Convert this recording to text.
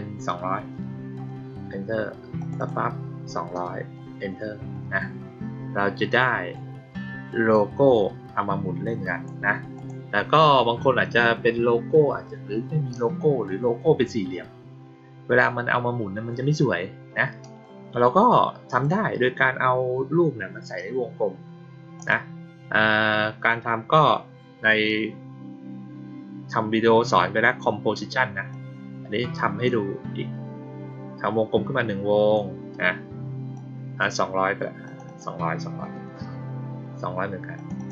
200 enter ปั๊บ200 enter นะเราจะได้โลโก้เอามาหมุนเล่นกันนะแล้วก็บางคนอาจจะเป็นโลโก้อาจจะหรือไม่มีโลโก้หรือโลโก้เป็นสี่เหลี่ยมเวลามันเอามาหมุนมันจะไม่สวยนะเราก็ทำได้โดยการเอารูปเนี่ยมันใส่ในวงกลมนะการทำก็ในทำวิดีโอสอนไปแล้ว composition นะอันนี้ทำให้ดูอีกทำวงกลมขึ้นมา1วงนะ200ก็200เหมือนกัน